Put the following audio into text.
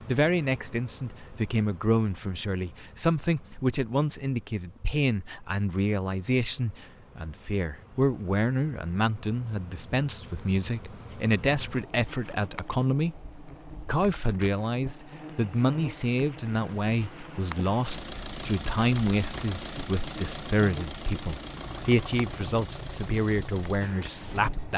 The very next instant there came a groan from Shirley, something which at once indicated pain and realization and fear. Where Werner and Manton had dispensed with music in a desperate effort at economy, Kauf had realized that money saved in that way was lost through time wasted with dispirited people. He achieved results superior to Werner's slapdash